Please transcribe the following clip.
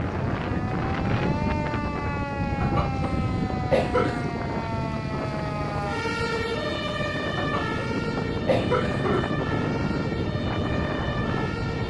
(no speech)